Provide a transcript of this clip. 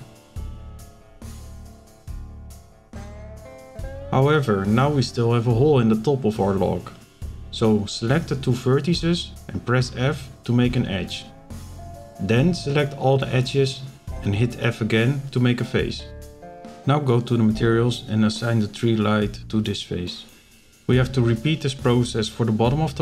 However, now we still have a hole in the top of our log. So select the two vertices and press F to make an edge. Then select all the edges and hit F again to make a face. Now go to the materials and assign the tree light to this face. We have to repeat this process for the bottom of the